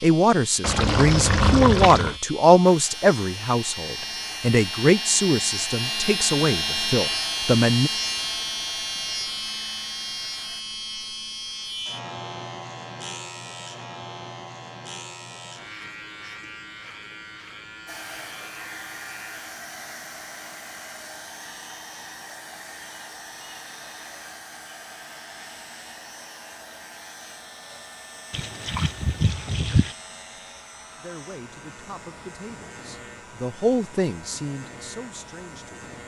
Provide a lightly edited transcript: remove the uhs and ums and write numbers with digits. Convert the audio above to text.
A water system brings pure water to almost every household, and a great sewer system takes away the filth. Their way to the top of the tables. The whole thing seemed so strange to him.